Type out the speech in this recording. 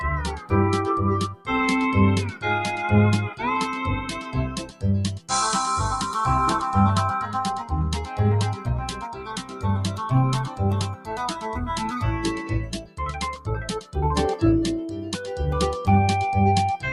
(no speech)